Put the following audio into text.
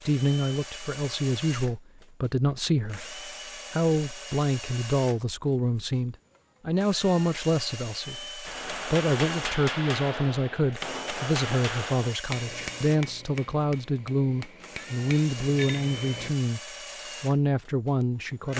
That evening I looked for Elsie as usual, but did not see her. How blank and dull the schoolroom seemed. I now saw much less of Elsie, but I went with Turkey as often as I could to visit her at her father's cottage, dance till the clouds did gloom, and the wind blew an angry tune. One after one she caught